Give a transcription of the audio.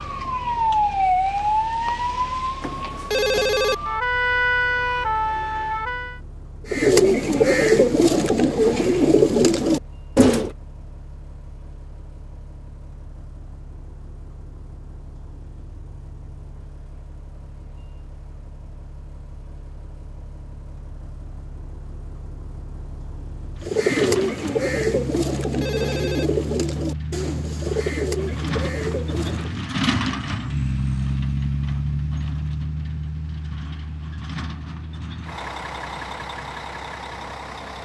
(no speech)